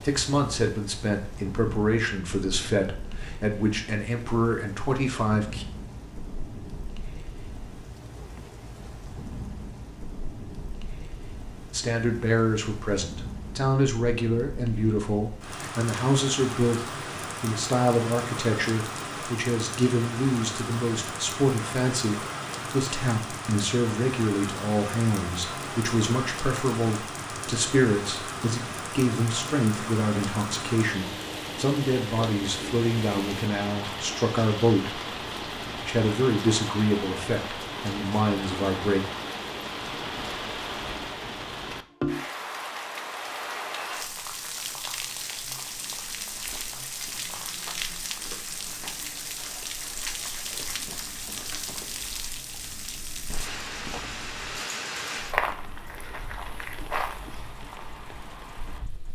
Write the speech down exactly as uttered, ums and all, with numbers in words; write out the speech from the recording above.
Six months had been spent in preparation for this fete, at which an emperor and twenty-five standard bearers were present. The town is regular and beautiful, and the houses are built in a style of architecture which has given news to the most sporting fancy. Was tapped and served regularly to all hands, which was much preferable to spirits, as it gave them strength without intoxication. Some dead bodies floating down the canal struck our boat, which had a very disagreeable effect on the minds of our brig.